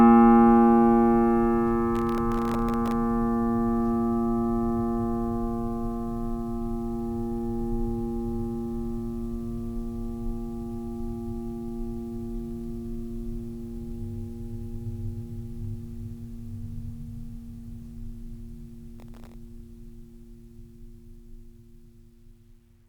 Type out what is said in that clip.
(no speech)